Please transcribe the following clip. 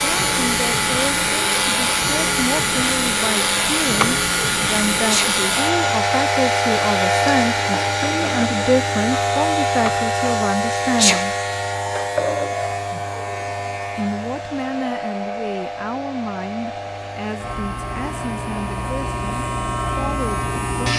In that case, the state not only by experience, and that the degree of faculty of assent is free and different from the faculty of understanding. In what manner and way our mind, as its essence and existence, follows